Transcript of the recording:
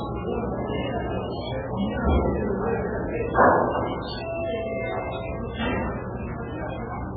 (no speech)